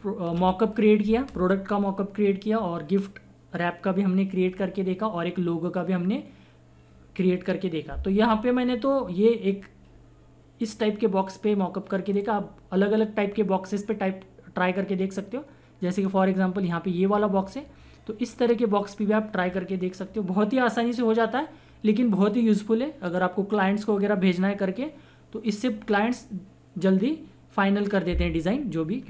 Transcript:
Mock-up create किया, product का mock-up create किया और गिफ्ट रैप का भी हमने क्रिएट करके देखा और एक लोगो का भी हमने क्रिएट करके देखा। तो यहाँ पे मैंने तो ये एक इस टाइप के बॉक्स पे मॉकअप करके देखा। आप अलग अलग टाइप के बॉक्सेस पे ट्राई करके देख सकते हो। जैसे कि फॉर एग्जांपल यहाँ पे ये वाला बॉक्स है, तो इस तरह के बॉक्स पे भी आप ट्राई करके देख सकते हो। बहुत ही आसानी से हो जाता है, लेकिन बहुत ही यूज़फुल है। अगर आपको क्लाइंट्स को वगैरह भेजना है करके, तो इससे क्लाइंट्स जल्दी फाइनल कर देते हैं डिज़ाइन जो भी